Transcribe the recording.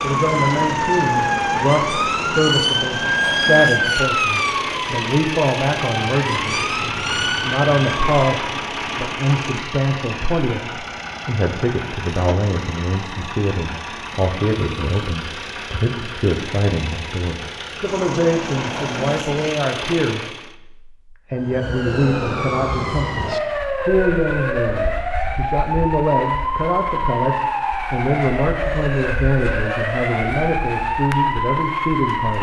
November 19 brought serviceable status enforcement that we fall back on emergency, not on the par but insubstantial 20th. We had tickets to the ballet at the Mariinsky Theater. All theaters were open. It's too exciting for civilization should wipe away our tears, and yet we weep and cannot be comforted. Poor young man. He shot me in the leg, cut out the pellets, and then remarked upon the advantages of having a medical student at every shooting party.